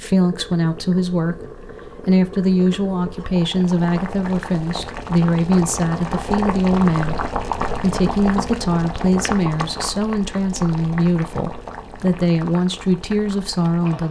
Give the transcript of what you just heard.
Felix went out to his work, and after the usual occupations of Agatha were finished, the Arabian sat at the feet of the old man, and taking his guitar, played some airs so entrancingly beautiful that they at once drew tears of sorrow into